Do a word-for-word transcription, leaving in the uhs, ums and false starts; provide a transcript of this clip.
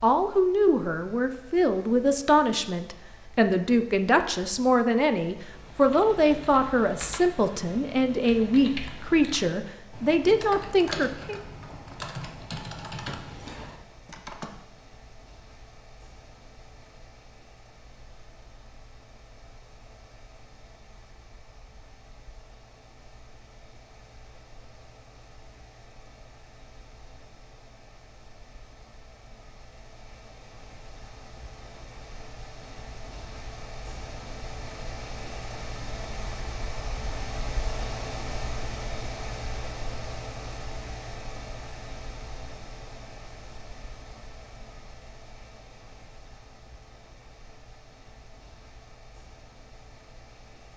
All who knew her were filled with astonishment, and the Duke and Duchess more than any, for though they thought her a simpleton and a weak creature, they did not think her capable